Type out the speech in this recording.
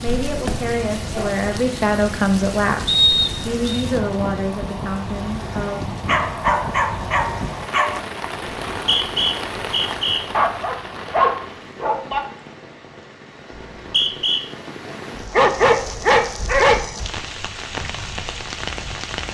Maybe it will carry us to where every shadow comes at last. Maybe these are the waters of the fountain of...